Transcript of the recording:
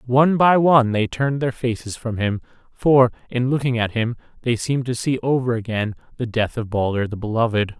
One by one they turned their faces from him, for, in looking at him, they seemed to see over again the death of Balder the Beloved.